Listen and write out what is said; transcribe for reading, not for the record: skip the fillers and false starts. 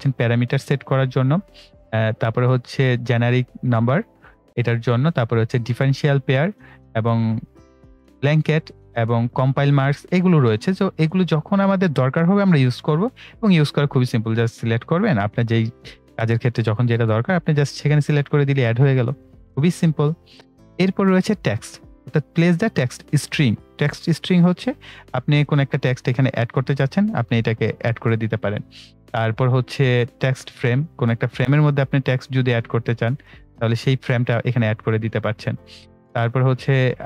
পাচ্ছেন parameter set করার জন্য, তারপরে হচ্ছে জেনারিক নাম্বার এটার জন্য, তারপরে হচ্ছে ডিফারেন্সিয়াল পেয়ার এবং ব্ল্যাঙ্কেট এবং কম্পাইল মার্কস এগুলো রয়েছে। তো এগুলো যখন আমাদের দরকার হবে আমরা ইউজ করব, এবং ইউজ করা খুবই সিম্পল, জাস্ট সিলেক্ট করবেন আপনার যেই কাজের ক্ষেত্রে যখন যেটা দরকার আপনি জাস্ট সেখানে সিলেক্ট করে দিলে অ্যাড হয়ে গেল, খুবই সিম্পল। এরপর রয়েছে টেক্সট, অর্থাৎ place the text string. Text string হচ্ছে আপনি কোন একটা টেক্সট এখানে অ্যাড করতে চাচ্ছেন, আপনি এটাকে অ্যাড করে দিতে পারেন। তারপর হচ্ছে টেক্সট ফ্রেম, কোন একটা ফ্রেমের মধ্যে আপনি টেক্সট যদি অ্যাড করতে চান তাহলে সেই ফ্রেমটা এখানে অ্যাড করে দিতে পারছেন। তারপর হচ্ছে